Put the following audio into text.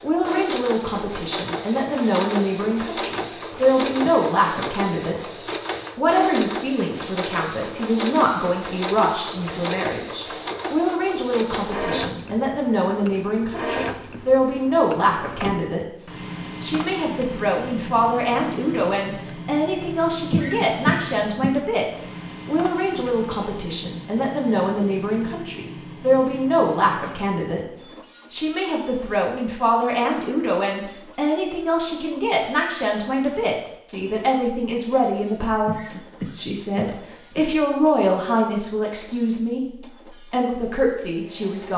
We'll arrange a little competition and let them know in the neighboring countries. There'll be no lack of candidates. Whatever his feelings for the Countess, he was not going to be rushed into a marriage. We'll arrange a little competition and let them know in the neighboring countries. There'll be no lack of candidates. She may have the throne and father and Udo and anything else she can get, and I shan't mind a bit. We'll arrange a little competition and let them know in the neighboring countries. There'll be no lack of candidates. She may have the throne and father and Udo and anything else she can get, and I shan't mind a bit. See that everything is ready in the palace, she said, if your royal highness will excuse me. And with a curtsy she was gone.